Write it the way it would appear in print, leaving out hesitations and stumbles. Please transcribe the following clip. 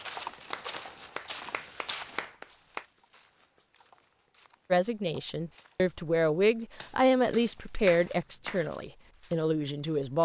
Resignation. Serve to wear a wig. I am at least prepared externally, in allusion to his